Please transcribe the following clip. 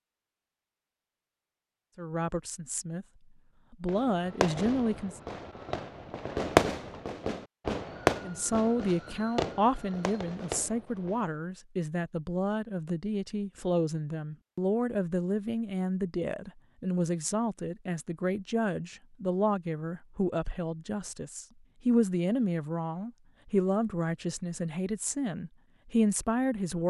Sir Robertson Smith. Blood is generally and so the account often given of sacred waters is that the blood of the deity flows in them, Lord of the living and the dead, and was exalted as the great judge, the lawgiver who upheld justice. He was the enemy of wrong. He loved righteousness and hated sin. He inspired his work